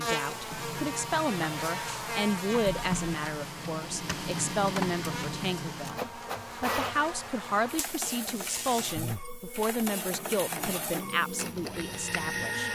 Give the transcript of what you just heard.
doubt could expel a member, and would, as a matter of course, expel the member for Tankerville. But the House could hardly proceed to expulsion before the member's guilt could have been absolutely established.